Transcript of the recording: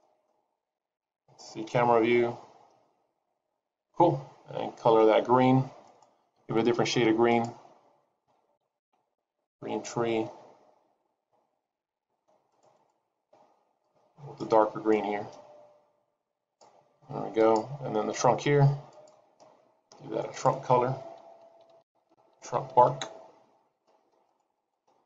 Let's see, camera view. Cool. And color that green. Give it a different shade of green. Green tree. With the darker green here. There we go. And then the trunk here. Give that a trunk color. Trunk bark.